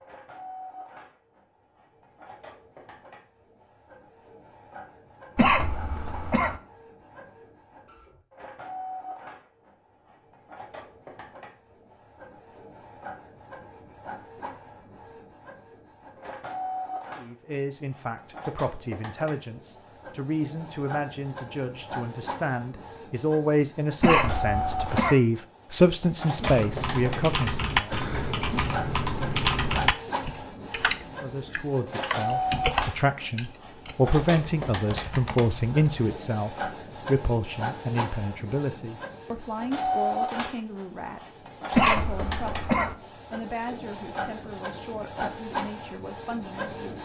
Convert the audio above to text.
Is, in fact, the property of intelligence. To reason, to imagine, to judge, to understand, is always, in a certain sense, to perceive. Substance and space we are cognizant of. Others towards itself, attraction, or preventing others from forcing into itself, repulsion and impenetrability. Or flying squirrels and kangaroo rats, gentle and trustful, and a badger whose temper was short but whose nature was fundamentally